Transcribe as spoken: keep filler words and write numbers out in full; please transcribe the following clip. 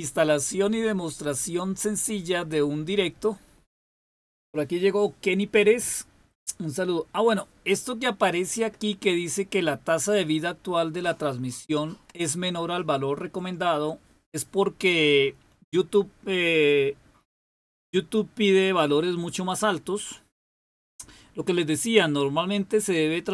Instalación y demostración sencilla de un directo. Por aquí llegó Kenny Pérez. Un saludo. Ah, bueno, esto que aparece aquí que dice que la tasa de vida actual de la transmisión es menor al valor recomendado es porque YouTube, eh, YouTube pide valores mucho más altos. Lo que les decía, normalmente se debe